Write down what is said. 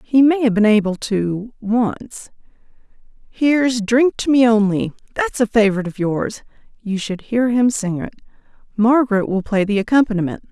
He may have been able to once. "Here's Drink to Me Only. That's a favorite of yours. You should hear him sing it. Margaret will play the accompaniment."